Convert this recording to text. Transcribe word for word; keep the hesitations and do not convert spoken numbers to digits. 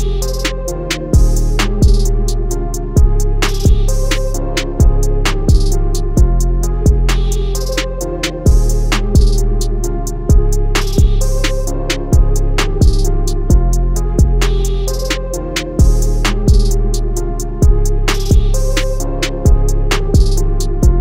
(no speech)